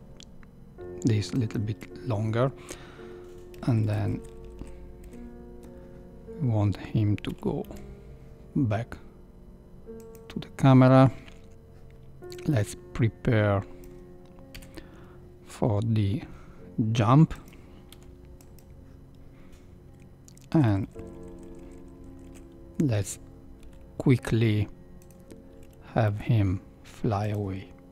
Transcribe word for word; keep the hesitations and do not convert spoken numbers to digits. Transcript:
this a little bit longer, and then we want him to go back to the camera. Let's prepare for the jump, and let's quickly have him fly away.